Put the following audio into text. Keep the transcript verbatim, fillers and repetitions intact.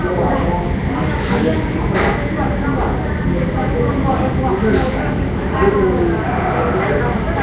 (no speech)